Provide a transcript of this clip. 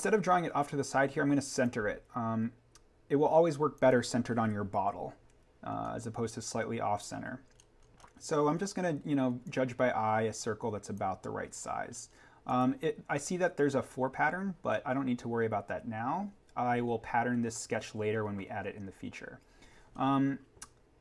Instead of drawing it off to the side here, I'm going to center it. It will always work better centered on your bottle as opposed to slightly off center. So I'm just going to, judge by eye a circle that's about the right size. I see that there's a 4 pattern, but I don't need to worry about that now. I will pattern this sketch later when we add it in the feature.